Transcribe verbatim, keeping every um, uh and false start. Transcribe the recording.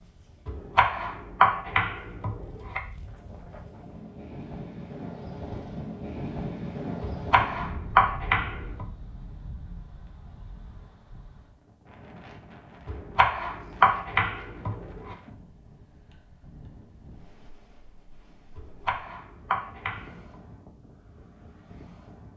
(no speech)